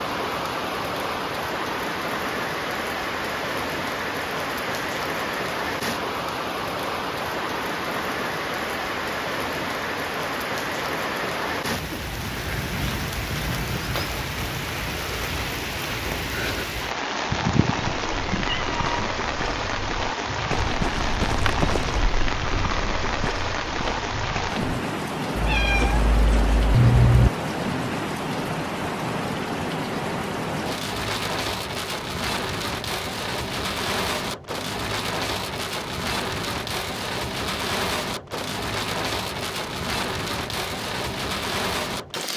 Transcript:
(no speech)